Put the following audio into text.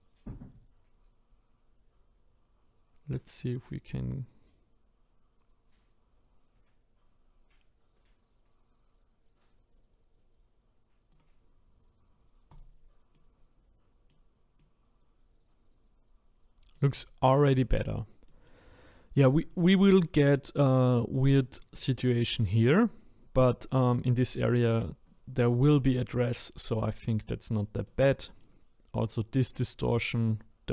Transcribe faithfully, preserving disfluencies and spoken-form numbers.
Let's see if we can looks already better. Yeah, we, we will get a weird situation here, but um, in this area there will be address, so I think that's not that bad. Also this distortion